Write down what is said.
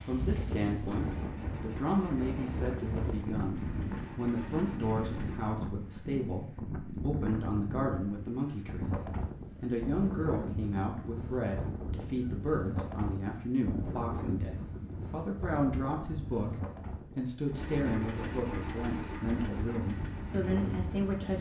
From this standpoint, the drama may be said to have begun when the front doors of the house with the stable opened on the garden with the monkey tree, and a young girl came out with bread to feed the birds on the afternoon of Boxing Day. Father Brown dropped his book and stood staring with a look of blank mental ruin. Children, as they were touched